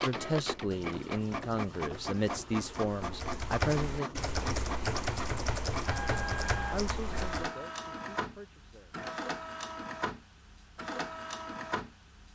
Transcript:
grotesquely incongruous amidst these forms. I presently... I was so sorry.